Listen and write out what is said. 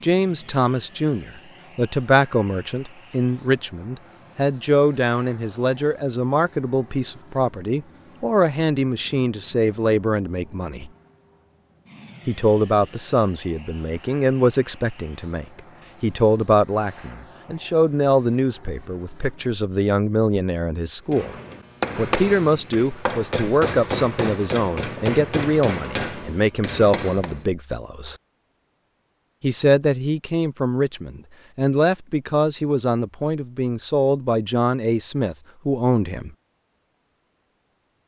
James Thomas, Jr., a tobacco merchant in Richmond, had Joe down in his ledger as a marketable piece of property or a handy machine to save labor and make money. He told about the sums he had been making and was expecting to make. He told about Lackman and showed Nell the newspaper with pictures of the young millionaire and his school. What Peter must do was to work up something of his own and get the real money and make himself one of the big fellows. He said that he came from Richmond and left because he was on the point of being sold by John A. Smith, who owned him.